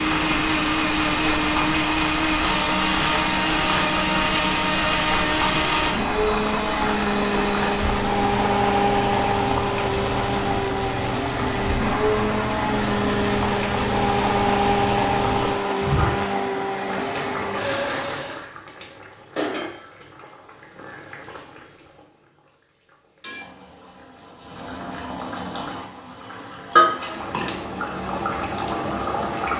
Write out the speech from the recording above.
(no speech)